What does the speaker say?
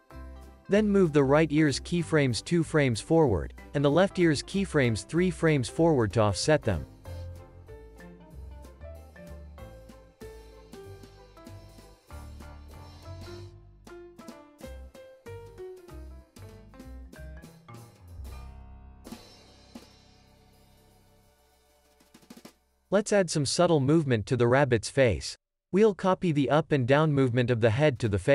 Then move the right ear's keyframes 2 frames forward, and the left ear's keyframes 3 frames forward to offset them. Let's add some subtle movement to the rabbit's face. We'll copy the up and down movement of the head to the face.